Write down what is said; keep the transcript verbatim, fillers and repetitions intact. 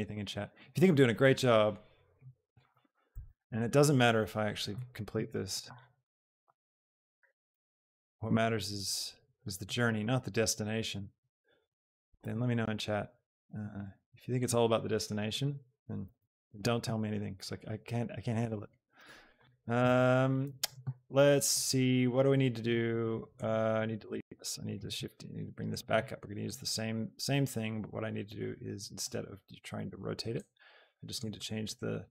anything in chat. If you think I'm doing a great job, and it doesn't matter if I actually complete this. What matters is is the journey, not the destination. Then let me know in chat. Uh, if you think it's all about the destination, then don't tell me anything, because I, I can't I can't handle it. Um, let's see. What do we need to do? Uh, I need to delete this. I need to shift. I need to bring this back up. We're going to use the same same thing, but what I need to do is, instead of trying to rotate it, I just need to change the